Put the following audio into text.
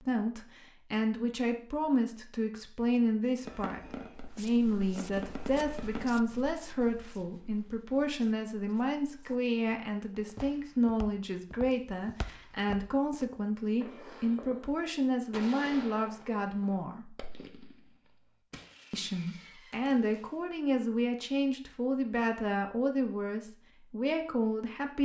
extent, and which I promised to explain in this part, namely, that death becomes less hurtful in proportion as the mind's clear and distinct knowledge is greater, and consequently in proportion as the mind loves God more. And according as we are changed for the better or the worse, we are called happy